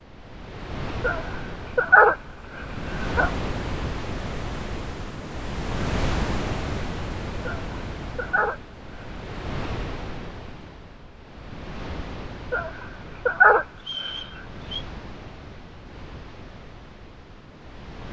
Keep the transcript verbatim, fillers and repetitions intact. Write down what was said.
(no speech)